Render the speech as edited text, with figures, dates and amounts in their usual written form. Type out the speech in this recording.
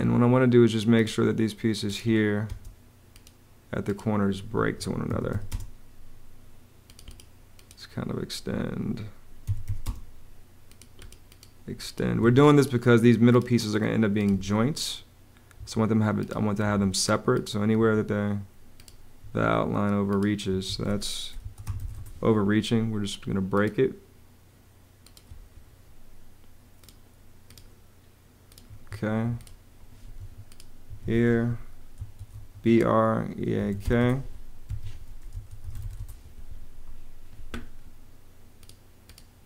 And what I want to do is just make sure that these pieces here at the corners break to one another. Let's kind of extend. We're doing this because these middle pieces are going to end up being joints. So I want to have them separate. So anywhere that the outline overreaches, so that's overreaching, we're just going to break it. Okay. Here, B-R-E-A-K.